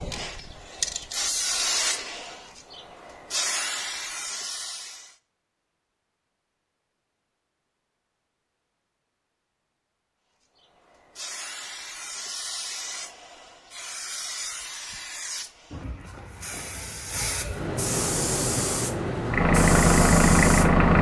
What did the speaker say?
(no speech)